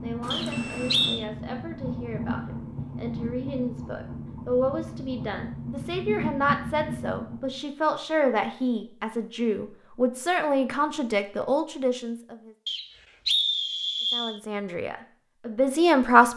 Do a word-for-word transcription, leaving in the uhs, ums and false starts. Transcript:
They longed as earnestly as ever to hear about him, and to read in his book. But what was to be done? The Savior had not said so, but she felt sure that he, as a Jew, would certainly contradict the old traditions of his Alexandria, a busy and prosperous